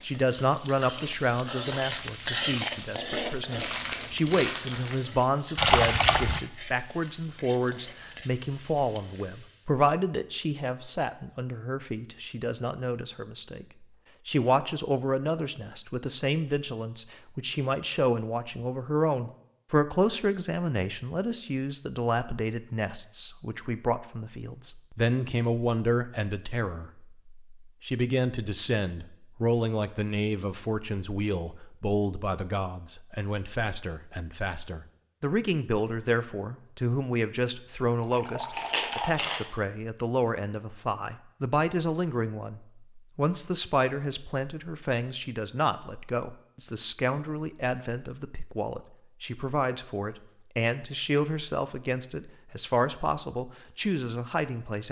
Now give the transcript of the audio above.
She does not run up the shrouds of the mastwork to seize the desperate prisoner. She waits until his bonds of thread, twisted backwards and forwards, make him fall on the web. Provided that she have satin under her feet, she does not notice her mistake. She watches over another's nest with the same vigilance which she might show in watching over her own. For a closer examination, let us use the dilapidated nests which we brought from the fields. Then came a wonder and a terror. She began to descend, rolling like the nave of Fortune's wheel, bowled by the gods, and went faster and faster. The rigging builder, therefore, to whom we have just thrown a locust, attacks the prey at the lower end of a thigh. The bite is a lingering one. Once the spider has planted her fangs, she does not let go. It's the scoundrelly advent of the pick-wallet. She provides for it, and, to shield herself against it as far as possible, chooses a hiding place